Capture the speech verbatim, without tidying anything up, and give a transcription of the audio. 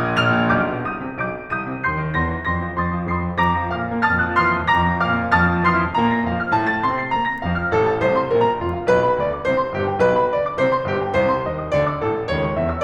(no speech)